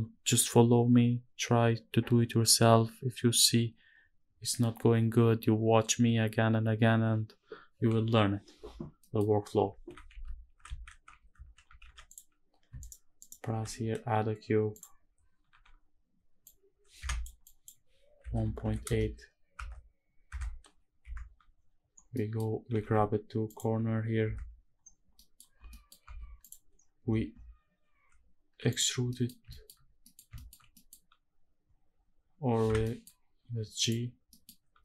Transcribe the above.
just follow me, try to do it yourself. If you see it's not going good, you watch me again and again and you will learn it, the workflow. Press here, add a cube, 1.8. We grab it to corner here, we extrude it, or let's G,